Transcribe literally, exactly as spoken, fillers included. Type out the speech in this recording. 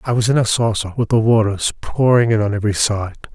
I was in a saucer with the water pouring in on every side.